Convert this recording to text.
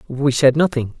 We said nothing.